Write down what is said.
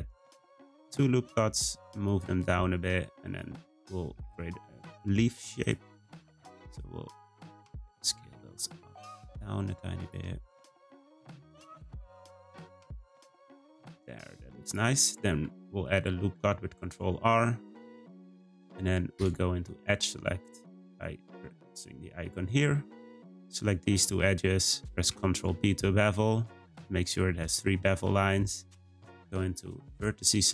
2 loop cuts, move them down a bit, and then we'll create a leaf shape. So we'll scale those up, down a tiny bit. There, that looks nice. Then we'll add a loop cut with Control R, and then we'll go into Edge Select by pressing the icon here. Select these 2 edges, press Ctrl P to bevel, make sure it has 3 bevel lines. Go into Vertices